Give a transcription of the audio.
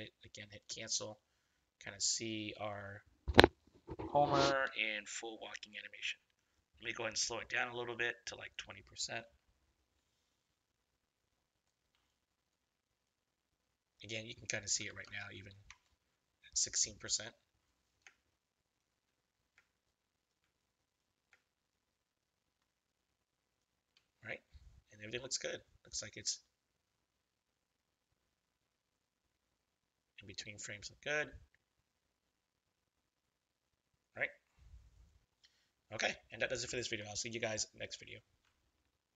Again, hit cancel. Kind of see our Homer in full walking animation. Let me go ahead and slow it down a little bit to like 20%. Again, you can kind of see it right now, even at 16%. Right, and everything looks good. Looks like it's in between frames look good. Right. Okay, and that does it for this video. I'll see you guys next video.